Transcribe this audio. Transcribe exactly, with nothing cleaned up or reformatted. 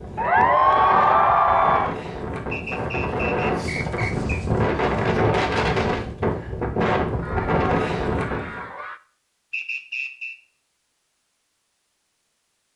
(no speech)